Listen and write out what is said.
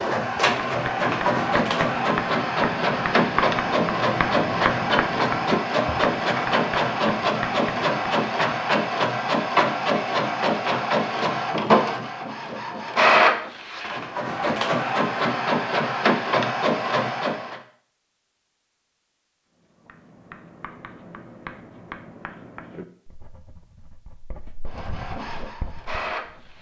(no speech)